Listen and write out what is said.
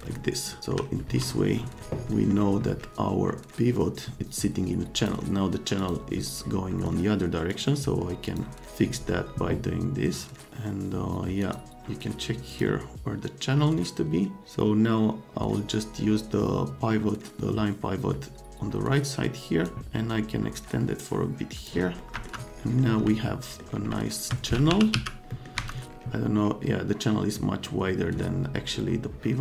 like this. So in this way, we know that our pivot is sitting in a channel. Now the channel is going on the other direction, so I can fix that by doing this. And yeah, you can check here where the channel needs to be. So now I will just use the pivot, the line pivot on the right side here, and I can extend it for a bit here. And now we have a nice channel. I don't know, yeah, the channel is much wider than actually the pivot.